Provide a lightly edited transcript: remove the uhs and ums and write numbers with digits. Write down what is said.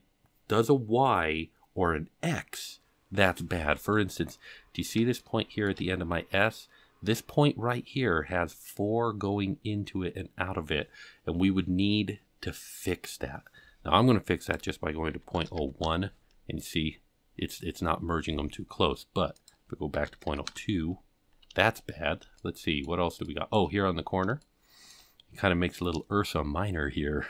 Does a y or an x, that's bad. For instance, do you see this point here at the end of my s? This point right here has 4 going into it and out of it, and we would need to fix that. Now I'm going to fix that just by going to 0.01, and you see it's not merging them too close. But if we go back to 0.02, that's bad. Let's see, what else do we got? Oh, here on the corner, it kind of makes a little Ursa Minor here.